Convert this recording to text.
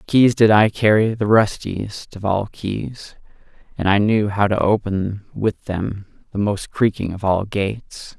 Keys did I carry, the rustiest of all keys, and I knew how to open with them the most creaking of all gates.